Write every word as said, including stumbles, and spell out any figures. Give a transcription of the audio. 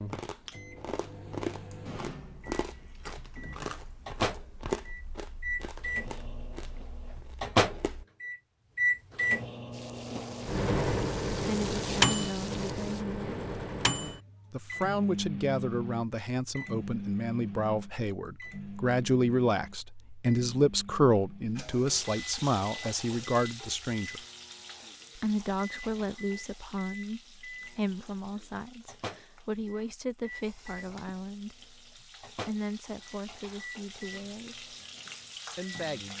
The frown which had gathered around the handsome, open, and manly brow of Hayward gradually relaxed, and his lips curled into a slight smile as he regarded the stranger. And the dogs were let loose upon him from all sides, but he wasted the fifth part of Ireland, and then set forth to the sea to voyage. And Baggy